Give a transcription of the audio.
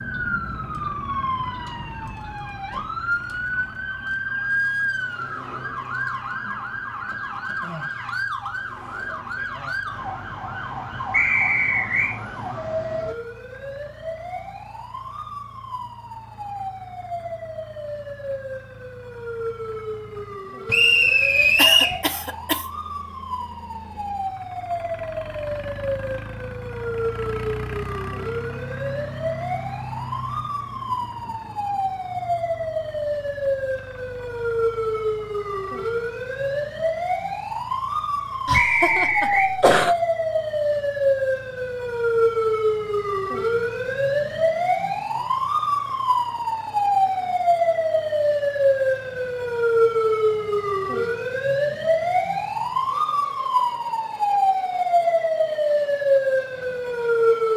(no speech)